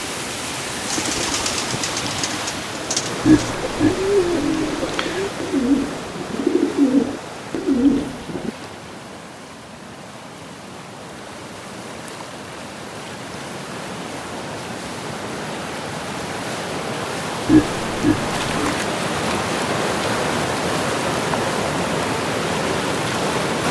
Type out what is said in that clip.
(no speech)